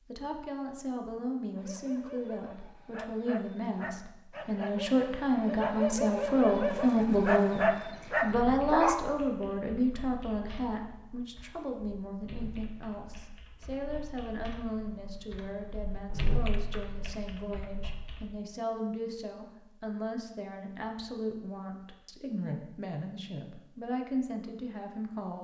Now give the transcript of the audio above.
The topgallant sail below me was soon clewed up, which relieved the mast, and in a short time I got my sail furled and went below. But I lost overboard a new tarpaulin hat, which troubled me more than anything else. Sailors have an unwillingness to wear a dead man's clothes during the same voyage, and they seldom do so, unless they are in absolute want. Ignorant man in the ship. But I consented to have him called.